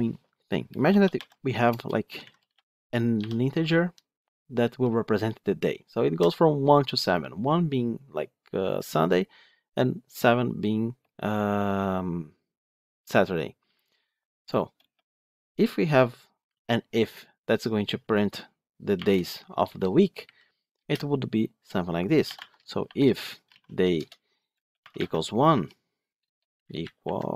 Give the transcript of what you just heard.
thing. Imagine that we have like an integer that will represent the day. So it goes from 1 to 7. 1 being like Sunday, and 7 being Saturday. So if we have an if that's going to print the days of the week, it would be something like this. So if day equals 1 equals